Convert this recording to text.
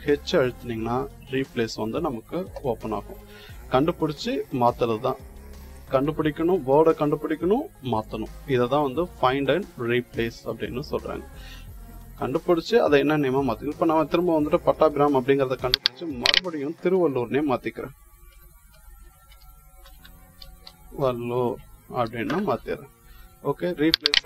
H அழுத்தினீங்கன்னா replace வந்து நமக்கு open ஆகும். கண்டுபிடிச்சி மாத்துறது தான். கண்டுபிடிக்கணும், வேர்டை கண்டுபிடிக்கணும், மாற்றணும். இதை தான் வந்து ஃபைண்ட் அண்ட் ரீப்ளேஸ் அப்படின்னு சொல்கிறாங்க. கண்டுபிடிச்சி அதை என்ன நேமாக மாற்றிக்கணும். இப்போ நான் திரும்ப வந்துட்டு பட்டாபிராம் அப்படிங்கிறத கண்டுபிடிச்சி மறுபடியும் திருவள்ளூர்னே மாற்றிக்கிறேன். வல்லூர் அப்படின்னா மாற்றிடுறேன். Okay, replace